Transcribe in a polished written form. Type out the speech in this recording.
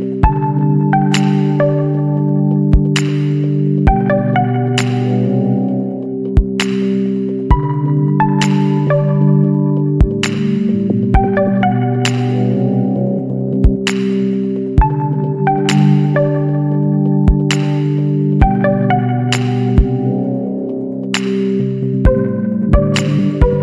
(no speech)